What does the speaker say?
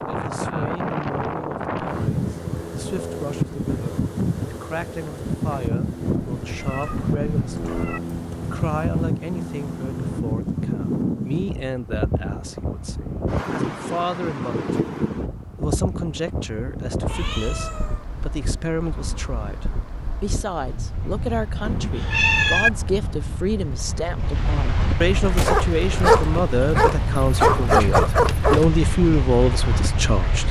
of the swaying and moaning of the pines, the swift rush of the river, the crackling of the fire, brought sharp, querulous tone, a cry unlike anything heard before in the camp. Me and that ass, he would say, as my father and mother too. There was some conjecture as to fitness, but the experiment was tried. Besides, look at our country. God's gift of freedom is stamped upon it. The duration of the situation of the mother that accounts for the veil, and only a few revolves were discharged.